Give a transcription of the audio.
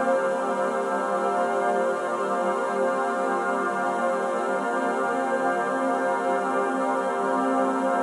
(no speech)